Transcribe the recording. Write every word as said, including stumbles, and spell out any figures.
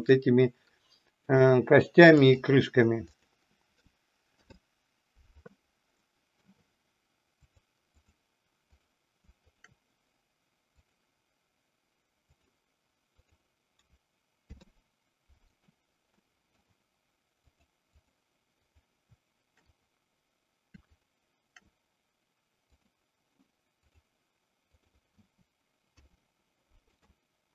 вот этими э, костями и крышками.